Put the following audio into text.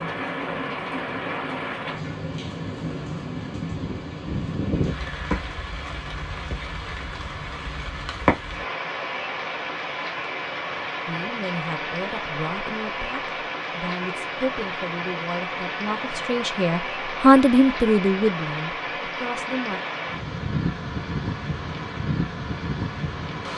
You may have all that rock in your back. Bandits hoping for the reward of that lock of strange hair hunted him through the woodland, across the mud,